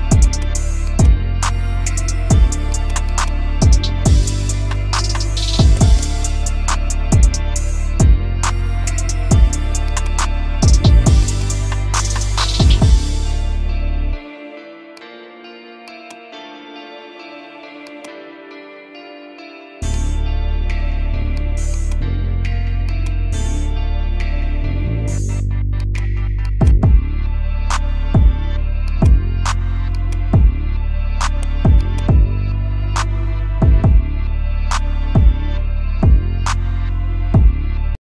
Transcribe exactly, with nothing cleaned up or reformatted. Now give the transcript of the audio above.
(no speech)